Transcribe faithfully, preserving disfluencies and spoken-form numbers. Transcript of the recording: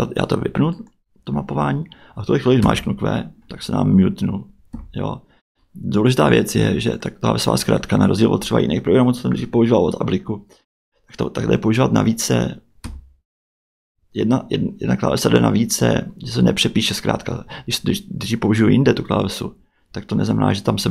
já to vypnu, to mapování, a v tu chvíli, když máčknu Q, tak se nám mutenu. Jo. Důležitá věc je, že tak tohle svá zkrátka na rozdíl od třeba jiných programů, co jsem dřív používal od Abliku, tak to takhle používat na více, jedna, jedna, jedna klávesa jde na více, že se nepřepíše zkrátka. Když, když, když ji použiju jinde, tu klávesu, tak to neznamená, že tam se